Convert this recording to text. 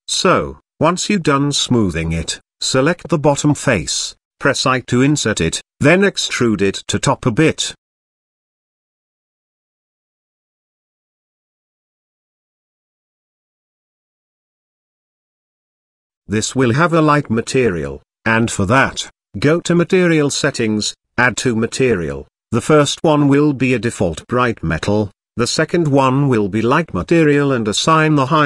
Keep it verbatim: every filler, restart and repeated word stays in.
So, once you've done smoothing it, select the bottom face, press I to insert it, then extrude it to top a bit. This will have a light material, and for that, go to Material Settings, Add to Material. The first one will be a default bright metal, the second one will be light material, and assign the height